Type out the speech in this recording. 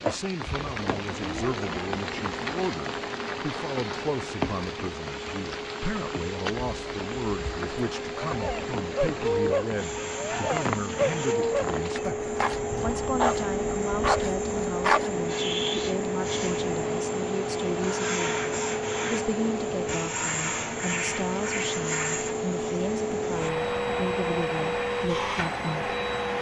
The same phenomenon was observable in the chief warder, who followed close upon the prisoner's view. Apparently at a loss for words with which to comment upon the paper he had read, the governor handed it to the inspectors. Once upon a time, a mouse dwelt in the house of a merchant who owned much merchandise and read stories of miracles. It was beginning to get dark now, and the stars were shining, and the flames of the fire made the river look like milk.